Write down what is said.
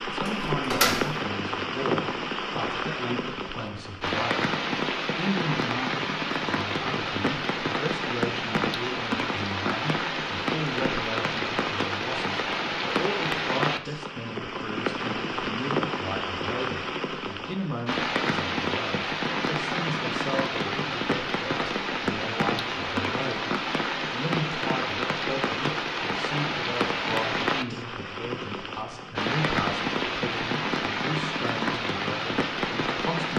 Sometimes what happens is the ball starts to enter the place of the wave. And in the market, like other things, the restoration of the water in the rain and full regulation of the losses are all required best then increased into the middle like the road. In a moment, it's on the road. As soon as they solve the little bit first, and they wait for the road. And then you try to get perfect, it seems to go right into the virgin pus and then pass it to the loose strands of the road.